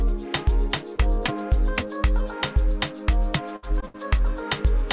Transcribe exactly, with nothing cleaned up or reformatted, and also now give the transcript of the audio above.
(no speech)